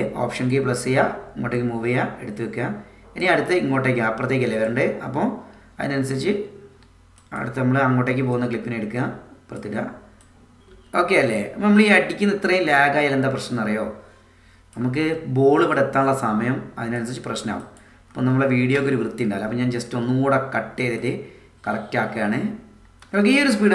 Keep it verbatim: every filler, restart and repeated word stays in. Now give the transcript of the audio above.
Option key press ചെയ്യുക, ഇങ്ങോട്ടേക്ക് move ചെയ്യുക, എടുത്ത് വെക്കുക. ഇനി അടുത്ത് ഇങ്ങോട്ടേക്ക് അപ്പുറത്തേക്കല്ലേ വരണ്ടേ, അപ്പോൾ അതിനനുസരിച്ച് അടുത്ത് നമ്മൾ അങ്ങോട്ടേക്ക് പോകുന്ന ക്ലിപ്പിനെ എടുക്കുക, അപ്പുറത്തിടുക. ഓക്കെ അല്ലേ? അപ്പോൾ നമ്മൾ ഈ അടിക്കുന്ന ഇത്രയും ലാഗായാലും എന്താ പ്രശ്നം എന്നറിയോ, നമുക്ക് ബോൾ ഇവിടെ എത്താനുള്ള സമയം അതിനനുസരിച്ച് പ്രശ്നമാകും. അപ്പോൾ നമ്മളെ വീഡിയോക്ക് ഒരു വൃത്തി ഉണ്ടാവില്ല. അപ്പോൾ ഞാൻ ജസ്റ്റ് ഒന്നും കൂടെ കട്ട് ചെയ്തിട്ട് കറക്റ്റ് ആക്കുകയാണ്. ഈ ഒരു സ്പീഡ്